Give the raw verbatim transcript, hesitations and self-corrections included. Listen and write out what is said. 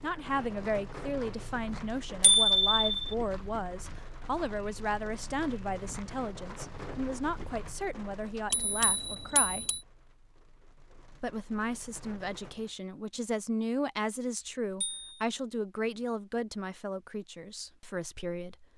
Not having a very clearly defined notion of what a live board was, Oliver was rather astounded by this intelligence, and was not quite certain whether he ought to laugh or cry. But with my system of education, which is as new as it is true, I shall do a great deal of good to my fellow creatures for this period.